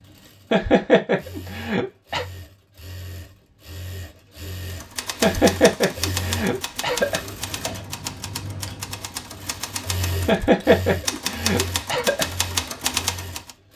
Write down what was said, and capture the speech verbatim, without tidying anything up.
(no speech)